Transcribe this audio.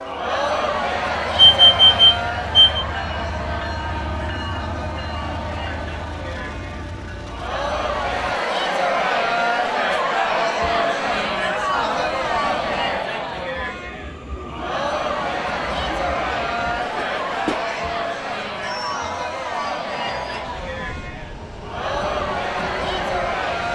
(no speech)